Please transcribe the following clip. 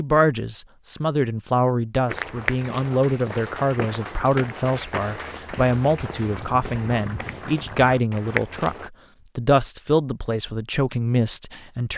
barges, smothered in floury dust, were being unloaded of their cargoes of powdered felspar by a multitude of coughing men, each guiding a little truck. The dust filled the place with a choking mist and